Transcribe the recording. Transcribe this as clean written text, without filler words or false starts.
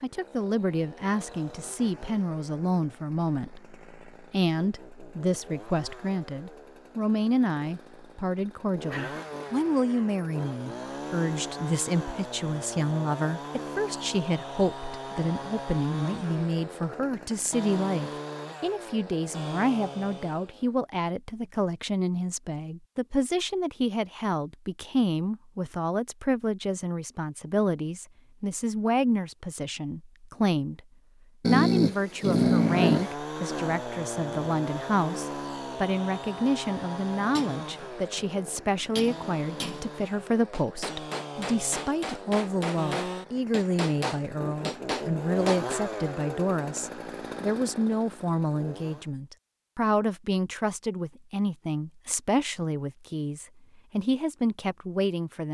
I took the liberty of asking to see Penrose alone for a moment, and, this request granted, Romaine and I parted cordially. "When will you marry me?" urged this impetuous young lover. At first she had hoped that an opening might be made for her to city life. "In a few days more, I have no doubt he will add it to the collection in his bag." The position that he had held became, with all its privileges and responsibilities, Mrs. Wagner's position, claimed, not in virtue of her rank as directress of the London house, but in recognition of the knowledge that she had specially acquired to fit her for the post. Despite all the love eagerly made by Earl and readily accepted by Doris, there was no formal engagement. Proud of being trusted with anything, especially with keys, and he has been kept waiting for them